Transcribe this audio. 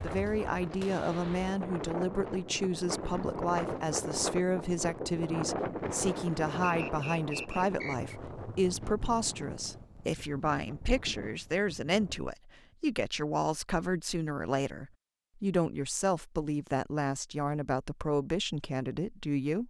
The very idea of a man who deliberately chooses public life as the sphere of his activities, seeking to hide behind his private life, is preposterous. If you're buying pictures, there's an end to it. You get your walls covered sooner or later. You don't yourself believe that last yarn about the Prohibition candidate, do you?